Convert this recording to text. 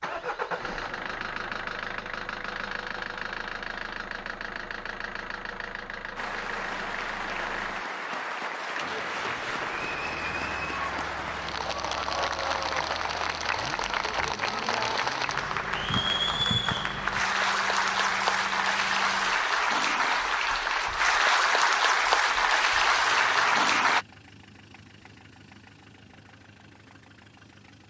(no speech)